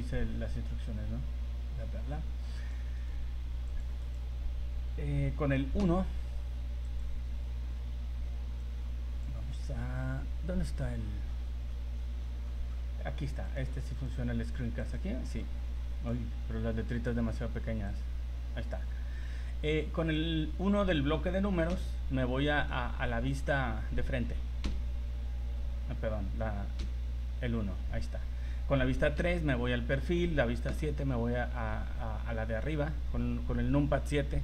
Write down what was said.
dice las instrucciones, ¿no? Bla, bla, bla. Con el 1 vamos a... ¿dónde está el...? Aquí está. Este sí funciona el screencast aquí, sí. Uy, pero las letritas demasiado pequeñas. Ahí está. Con el 1 del bloque de números me voy a la vista de frente. Perdón, el 1, ahí está. Con la vista 3 me voy al perfil, la vista 7 me voy a la de arriba, con el numpad 7